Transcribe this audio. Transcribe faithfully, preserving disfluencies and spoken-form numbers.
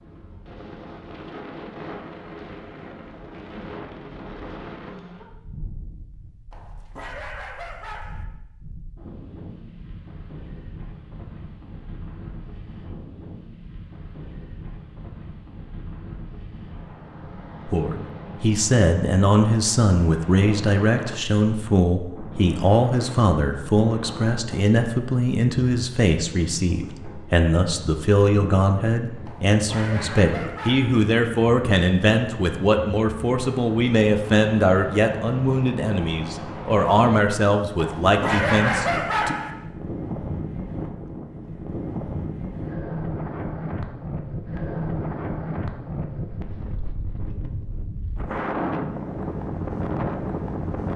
He said, and on his son with rays direct shone full, he all his Father full expressed ineffably into his face received, and thus the filial Godhead, answering spake, He who therefore can invent with what more forcible we may offend our yet unwounded enemies, or arm ourselves with like defense, to